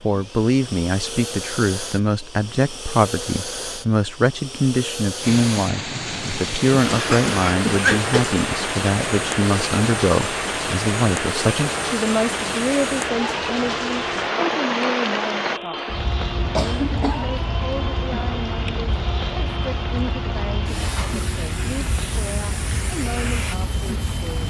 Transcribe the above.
For, believe me, I speak the truth, the most abject poverty, the most wretched condition of human life, with a pure and upright mind would be happiness for that which you must undergo as the wife of such a... To the most agreeable sense of energy, such a real mind property. Into the bank of the atmosphere, youth square, a moment after its fall.